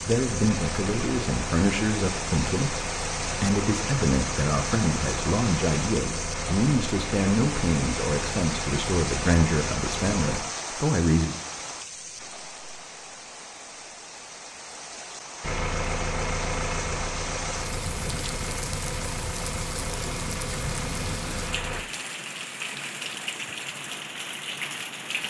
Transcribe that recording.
There have been excavators and furnishers up from Plymouth, and it is evident that our friend has large ideas and means to spare no pains or expense to restore the grandeur of his family. Go, Irene.